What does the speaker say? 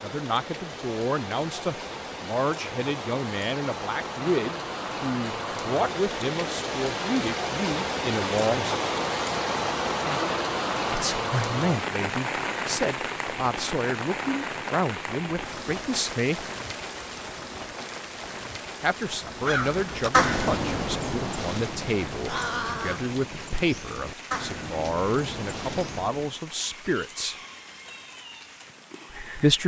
Another knock at the door announced a large-headed young man in a black wig who brought with him a scorbutic youth in a long scarf. "It's my landlady," said Bob Sawyer, looking round him with great dismay. After supper, another jug of punch was put upon the table, together with paper, cigars, and a couple of bottles of spirits. Mr.